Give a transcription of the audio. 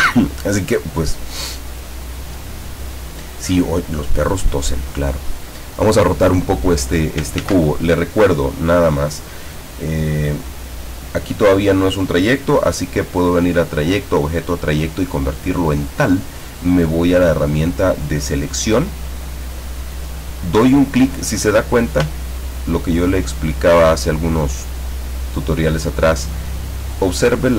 Así que pues sí, hoy los perros tosen, claro. Vamos a rotar un poco este cubo. Le recuerdo nada más, aquí todavía no es un trayecto, así que puedo venir a trayecto, objeto a trayecto y convertirlo en tal. Me voy a la herramienta de selección, doy un clic. Si se da cuenta, lo que yo le explicaba hace algunos tutoriales atrás, observe